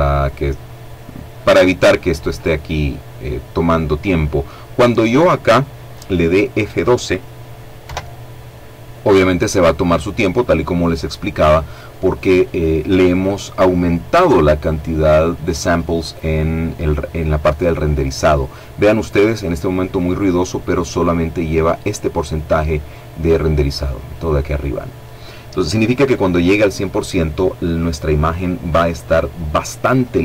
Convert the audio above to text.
para evitar que esto esté aquí tomando tiempo. Cuando yo acá le dé F12, obviamente se va a tomar su tiempo, tal y como les explicaba, porque le hemos aumentado la cantidad de samples en la parte del renderizado. Vean ustedes, en este momento muy ruidoso, pero solamente lleva este porcentaje de renderizado, todo de aquí arriba. Entonces significa que cuando llegue al 100%, nuestra imagen va a estar bastante